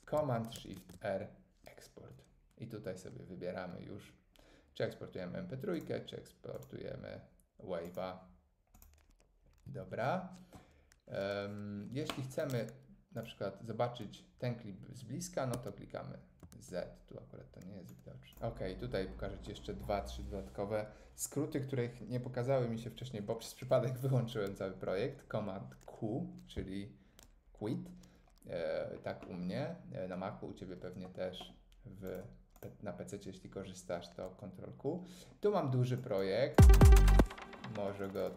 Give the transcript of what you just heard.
Command-Shift-R eksport. I tutaj sobie wybieramy już, czy eksportujemy MP3, czy eksportujemy Wave'a. Dobra. Jeśli chcemy na przykład zobaczyć ten klip z bliska, no to klikamy Z. Tu akurat to nie jest widoczne. Ok, tutaj pokażę Ci jeszcze 2-3 dodatkowe skróty, których nie pokazały mi się wcześniej, bo przez przypadek wyłączyłem cały projekt. Command Q, czyli quit. Tak u mnie. Na Macu, u Ciebie pewnie też na PC, jeśli korzystasz, to Ctrl Q. Tu mam duży projekt. Może go